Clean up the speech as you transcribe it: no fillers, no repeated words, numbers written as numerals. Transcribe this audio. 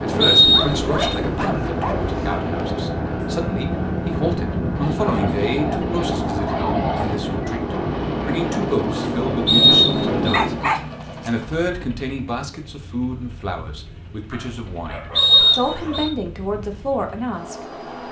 At first, the prince rushed like a panther towards the garden-houses. Suddenly, he halted. On the following day, 2 boats visited on this retreat, bringing 2 boats filled with musicians and dancers, and a third containing baskets of food and flowers with pitchers of wine. Saul came bending towards the floor and asked,